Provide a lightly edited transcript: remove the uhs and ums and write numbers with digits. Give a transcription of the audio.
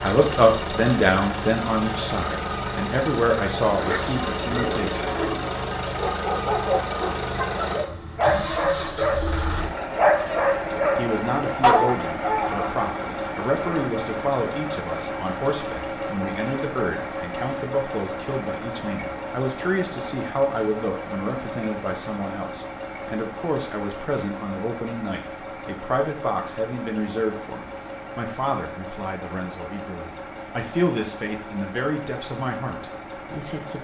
I looked up, then down, then on each side, and everywhere I saw a sea of human faces. He was not a theologian, but a prophet. A referee was to follow each of us on horseback when we entered the herd and count the buffaloes killed by each man. I was curious to see how I would look when represented by someone else, and of course I was present on the opening night, a private box having been reserved for me. "My father," replied Lorenzo eagerly, "I feel this faith in the very depths of my heart," and said